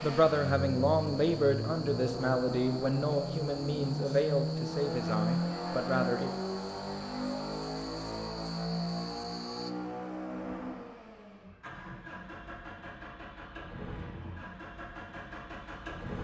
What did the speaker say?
the brother having long labored under this malady, when no human means availed to save his eye, but rather